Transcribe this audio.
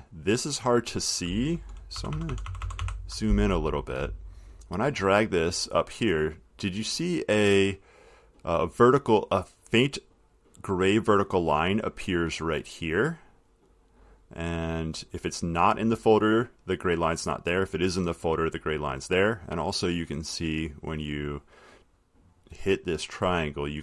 This is hard to see, so I'm going to zoom in a little bit. When I drag this up here, did you see a faint gray vertical line appears right here? And if it's not in the folder, the gray line's not there. If it is in the folder, the gray line's there. And also you can see when you hit this triangle, you